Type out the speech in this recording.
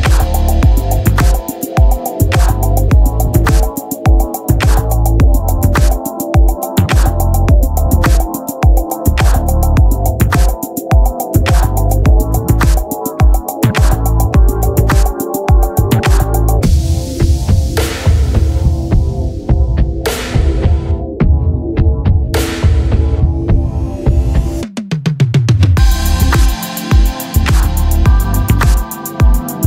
(no speech)